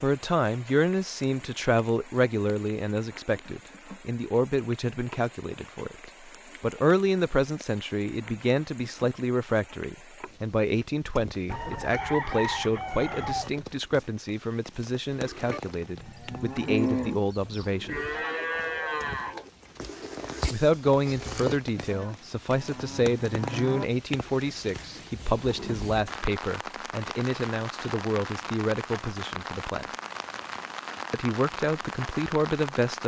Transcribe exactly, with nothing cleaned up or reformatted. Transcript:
For a time, Uranus seemed to travel regularly and as expected, in the orbit which had been calculated for it. But early in the present century, it began to be slightly refractory, and by eighteen twenty, its actual place showed quite a distinct discrepancy from its position as calculated, with the aid of the old observation. Without going into further detail, suffice it to say that in June eighteen forty-six, he published his last paper, and in it announced to the world his theoretical position for the planet. But he worked out the complete orbit of Vesta